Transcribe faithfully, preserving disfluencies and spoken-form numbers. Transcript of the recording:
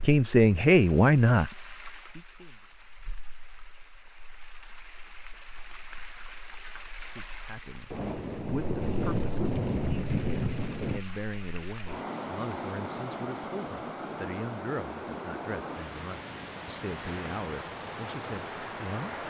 came saying, hey, why not? With the purpose of teasing him and bearing it away. Mother, for instance, would have told her that a young girl does not dress fandanglike to stay at the Owletts, and she said, what?